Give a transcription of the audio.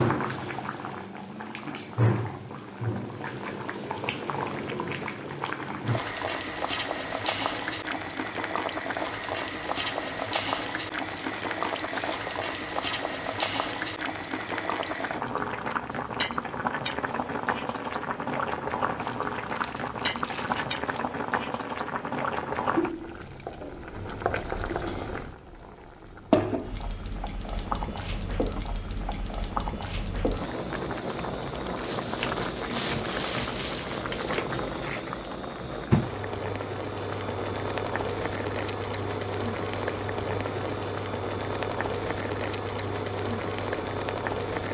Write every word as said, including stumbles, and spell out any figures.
(no speech)